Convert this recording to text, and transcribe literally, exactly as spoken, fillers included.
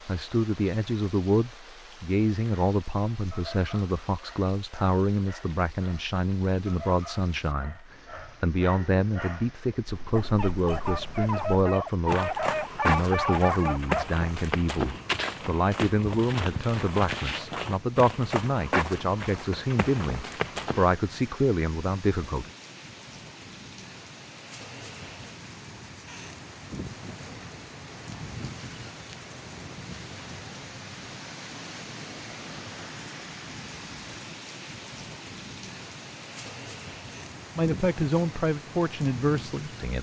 I stood at the edges of the wood, gazing at all the pomp and procession of the foxgloves towering amidst the bracken and shining red in the broad sunshine, and beyond them into deep thickets of close undergrowth where springs boil up from the rock and nourish the water weeds, dank and evil. The light within the room had turned to blackness, not the darkness of night in which objects are seen dimly, for I could see clearly and without difficulty. Might affect his own private fortune adversely. It.